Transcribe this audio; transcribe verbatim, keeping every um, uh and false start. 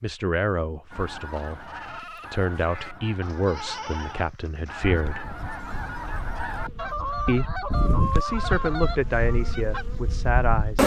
Mister Arrow, first of all, turned out even worse than the captain had feared. The sea serpent looked at Dionysia with sad eyes.